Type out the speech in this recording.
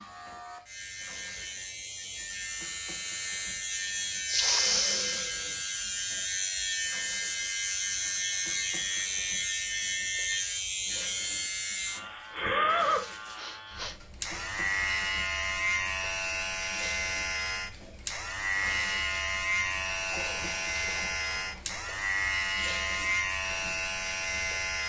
(no speech)